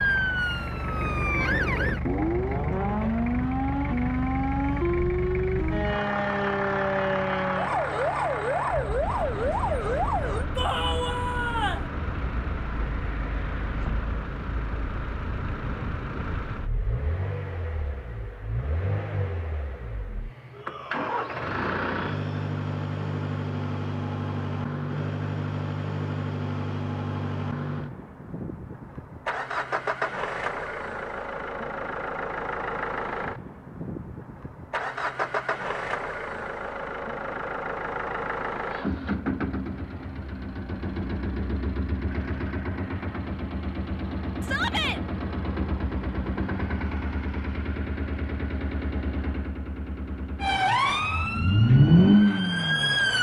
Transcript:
(no speech)